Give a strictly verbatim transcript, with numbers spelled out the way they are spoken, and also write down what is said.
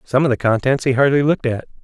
Some of the contents he hardly looked at.